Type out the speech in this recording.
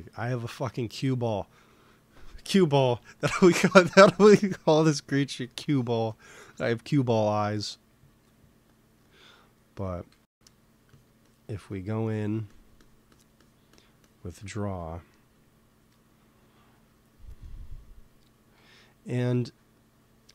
I have a fucking cue ball. Cue ball. That we call this creature cue ball. I have cue ball eyes. But if we go in, withdraw, and